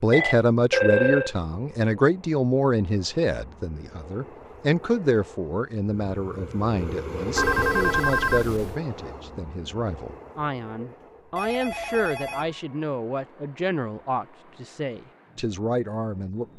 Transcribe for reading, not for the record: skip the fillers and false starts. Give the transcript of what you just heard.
Blake had a much readier tongue and a great deal more in his head than the other, and could therefore, in the matter of mind at least, appear to much better advantage than his rival. Ion, I am sure that I should know what a general ought to say. His right arm and looked